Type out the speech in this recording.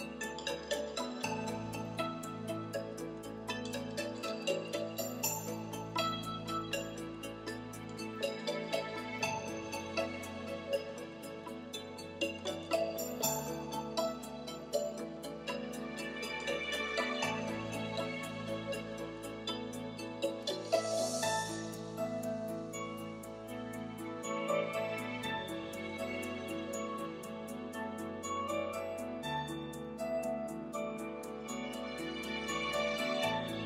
(no speech)